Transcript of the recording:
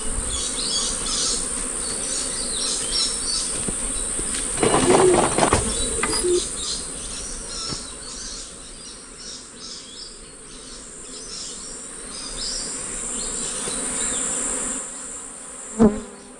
(no speech)